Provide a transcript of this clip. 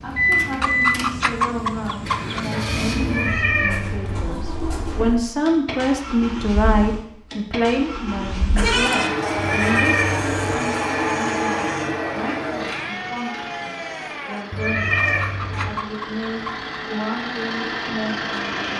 When Sam pressed me to write and play my